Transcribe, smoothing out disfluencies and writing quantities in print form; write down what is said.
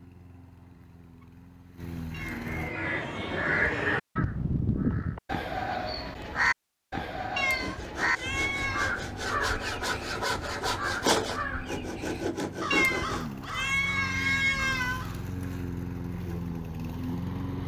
(no speech)